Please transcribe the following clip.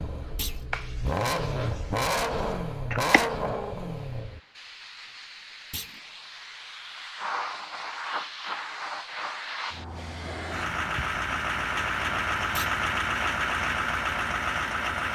(no speech)